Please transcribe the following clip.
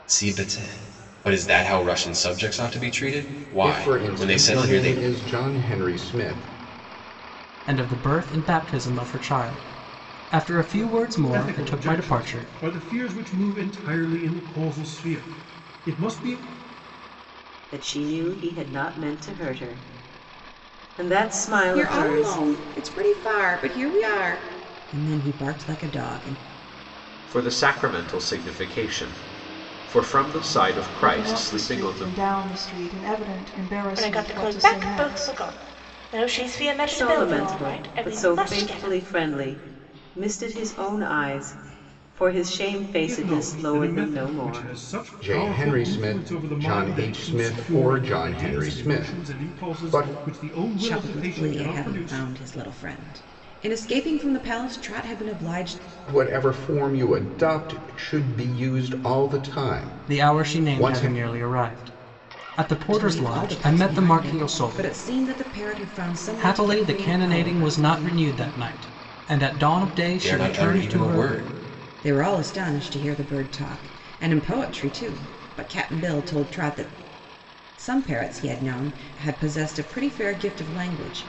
See, but is that how Russian subjects ought to be treated? Why? If, for instance, when they settle here, they is John Henry Smith. And of the birth and baptism of her child. After a few words more, I took my departure. Are the fears which move entirely in the causal sphere. It must be that she knew he had not meant to hurt her. And that smile of hers. You're all alone. It's pretty far, but here we are. And then he barked like a dog. For the sacramental signification. For from the side of Christ sleeping on the down the street in evident embarrassment. When I got the clothes back, both are gone. No, she's via right. But so faithfully friendly, misted his own eyes, for his shamefacedness lowered them no more. J. Henry Smith, John H. Smith, or John Henry Smith. But chuckled with glee at having found his little friend. In escaping from the palace, Trot had been obliged. Whatever form you adopt should be used all the time. The hour she named having nearly arrived. At the porter's lodge, I met the Marquis O'Sullivan. But it seemed that the parrot had found some. Happily, the cannonading was not renewed that night, and at dawn of day she returned to her word. They were all astonished to hear the bird talk, and in poetry too. But Captain Bill told Trot that some parrots he had known had possessed a pretty fair gift of language,